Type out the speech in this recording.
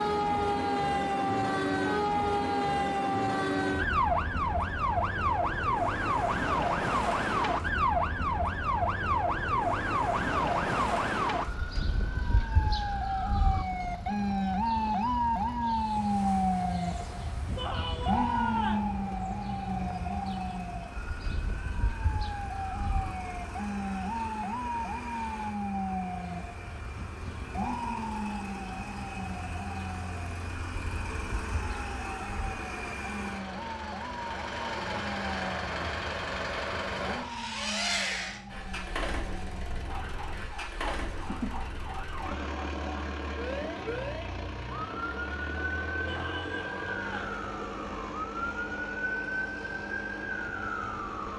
(no speech)